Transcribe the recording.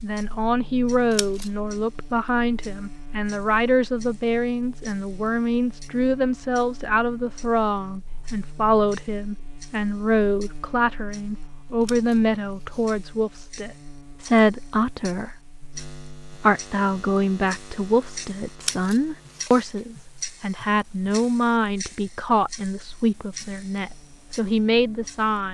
Then on he rode, nor looked behind him, and the riders of the Barings and the Wormings drew themselves out of the throng, and followed him, and rode, clattering, over the meadow towards Wulfstead. Said Otter, "Art thou going back to Wulfstead, son?" Horses, and had no mind to be caught in the sweep of their net. So he made the sign,